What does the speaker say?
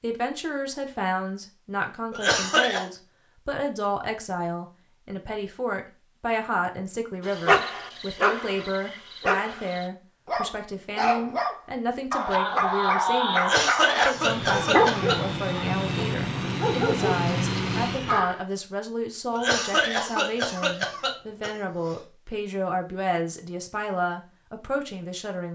The adventurers had found, not conquest and gold, but a dull exile, in a petty fort, by a hot and sickly river, with hard labor, bad fare, prospective famine, and nothing to break the weary sameness but some passing canoe or flirting alligator. In his eyes, at the thought of this resolute soul rejecting salvation, the venerable Pedro Arbuez de Espila, approaching the shuddering